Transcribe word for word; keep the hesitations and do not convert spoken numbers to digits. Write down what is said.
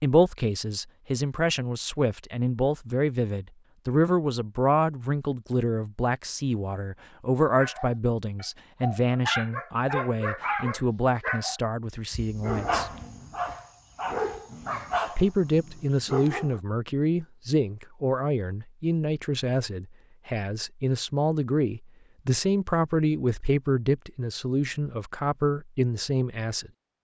In both cases his impression was swift and in both very vivid. The river was a broad, wrinkled glitter of black sea water, overarched by buildings, and vanishing, either way, into a blackness starred with receding lights. Paper dipped in a solution of mercury, zinc, or iron in nitrous acid has, in a small degree, the same property with paper dipped in a solution of copper in the same acid.